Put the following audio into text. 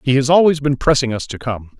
He has always been pressing us to come.